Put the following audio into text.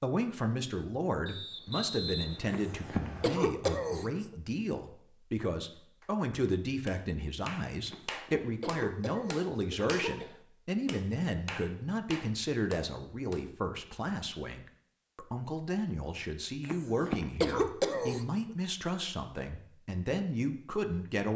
A wink from Mr. Lord must have been intended to convey a great deal, because, owing to the defect in his eyes, it required no little exertion, and even Ned could not be considered as a really first-class wink. Uncle Daniel should see you working here. He might mistrust something, and then you couldn't get away.